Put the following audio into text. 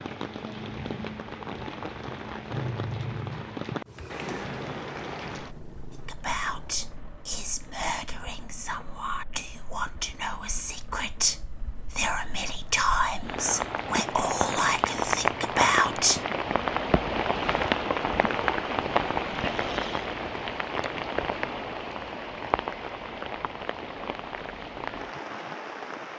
About is murdering someone. Do you want to know a secret? There are many times where all I can think about